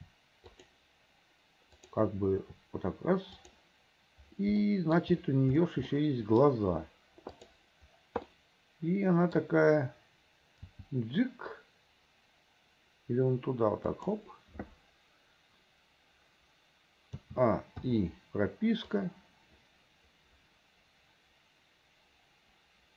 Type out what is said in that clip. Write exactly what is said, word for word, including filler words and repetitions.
Как бы вот так раз. И значит у нее еще есть глаза. И она такая джик. Или он туда вот так хоп. А, и прописка.